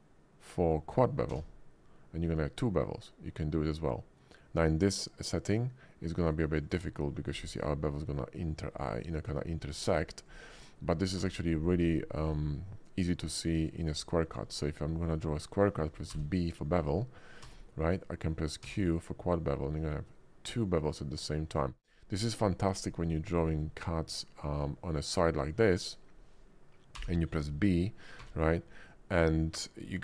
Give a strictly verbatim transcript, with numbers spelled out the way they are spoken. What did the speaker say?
for quad bevel, and you're gonna have two bevels, you can do it as well. Now in this setting, it's gonna be a bit difficult because you see our bevel is gonna inter, uh, you know, kind of intersect, but this is actually really um, easy to see in a square cut. So if I'm gonna draw a square cut, press B for bevel, right? I can press Q for quad bevel, and you're gonna have two bevels at the same time. This is fantastic when you're drawing cuts um, on a side like this, and you press B, right? And you